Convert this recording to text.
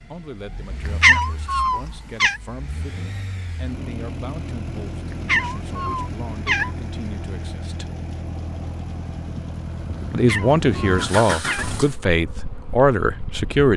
Only let the material interests once get a firm footing, and they are bound to impose the conditions on which Blonde will continue to exist. It is wanted here is law, good faith, order, security.